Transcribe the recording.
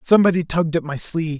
Somebody tugged at my sleeve.